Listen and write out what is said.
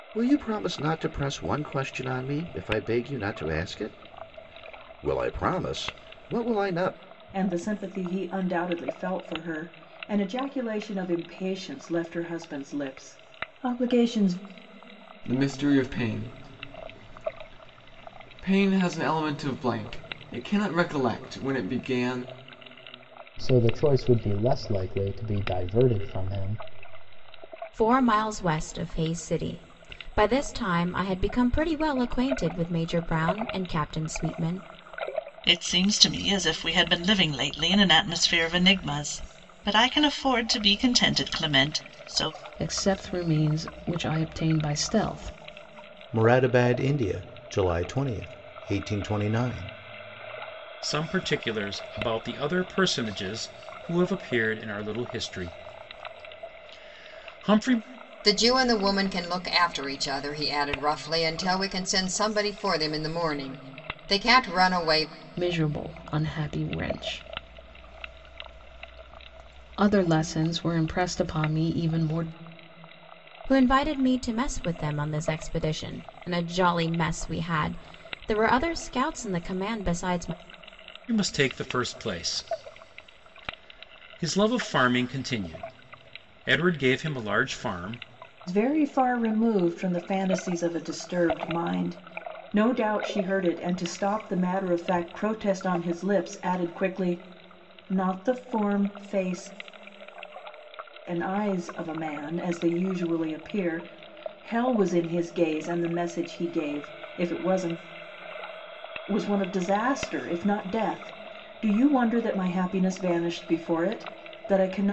Will you promise not to press one question on me if I beg you not to ask it? Will I promise? What will I not? And the sympathy he undoubtedly felt for her, an ejaculation of impatience left her husband's lips. Obligations. The mystery of pain. Pain has an element of blank. It cannot recollect when it began. So the choice would be less likely to be diverted from him. 4 miles west of Hays City. By this time, I had become pretty well acquainted with Major Brown and Captain Sweetman. It seems to me as if we had been living lately in an atmosphere of enigmas. But I can afford to be contented, Clement, so... Except through means which I obtained by stealth. Moradabad, India, July 20th, 1829. Some particulars about the other personages who have appeared in our little history. Humphrey... The Jew and the woman can look after each other, he added roughly, until we can send somebody for them in the morning. They can't run away. Miserable, unhappy wretch. Other lessons were impressed upon me even more. Who invited me to mess with them on this expedition, and a jolly mess we had. There were other scouts in the command besides me. You must take the first place. His love of farming continued. Edward gave him a large farm. Very far removed from the fantasies of a disturbed mind. No doubt she heard it, and to stop the matter-of-fact protest on his lips, added quickly, not the form, face, and eyes of a man, as they usually appear. Hell was in his gaze, and the message he gave, if it wasn't, was one of disaster, if not death. Do you wonder that my happiness vanished before it? That I cannot